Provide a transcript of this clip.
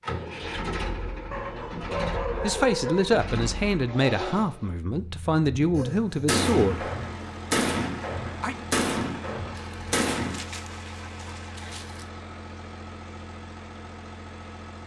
His face had lit up and his hand had made a half movement to find the jewelled hilt of his sword.